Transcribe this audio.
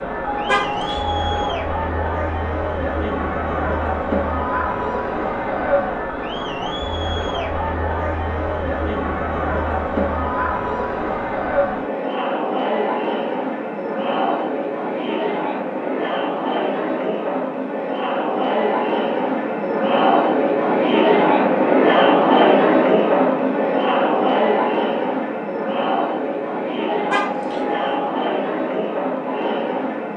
(no speech)